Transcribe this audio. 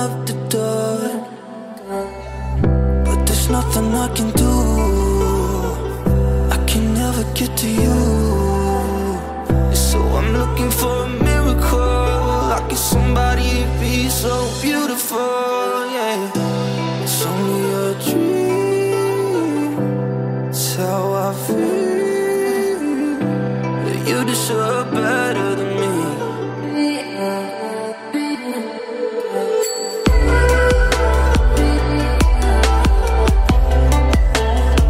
out the door, but there's nothing I can do. I can never get to you, so I'm looking for a miracle. Like somebody be so beautiful, yeah. It's only a dream, it's how I feel. You deserve better than me.